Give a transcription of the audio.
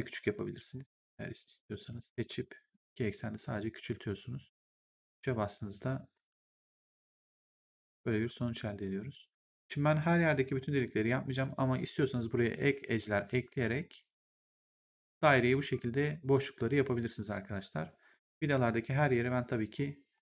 küçük yapabilirsiniz. Eğer istiyorsanız seçip 2 eksende sadece küçültüyorsunuz. 3'e bastığınızda böyle bir sonuç elde ediyoruz. Şimdi ben her yerdeki bütün delikleri yapmayacağım ama istiyorsanız buraya ek edge'ler ekleyerek daireyi bu şekilde boşlukları yapabilirsiniz arkadaşlar. Vidalardaki her yeri ben tabii ki